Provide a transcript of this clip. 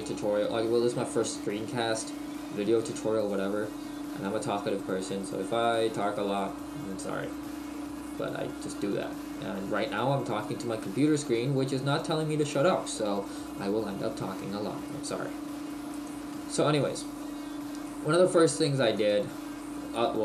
tutorial. Well, this is my first screencast, video tutorial, whatever, and I'm a talkative person, so if I talk a lot, I'm sorry, but I just do that. And right now I'm talking to my computer screen, which is not telling me to shut up, so I will end up talking a lot. I'm sorry. So anyways, one of the first things I did,